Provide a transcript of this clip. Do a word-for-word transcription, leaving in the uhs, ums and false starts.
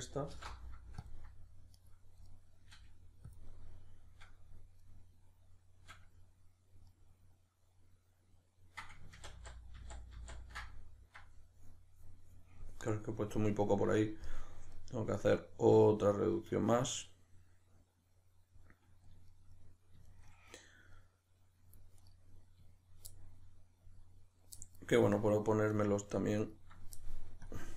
Esto. Creo que he puesto muy poco por ahí. Tengo que hacer otra reducción más. Que bueno, puedo ponérmelos también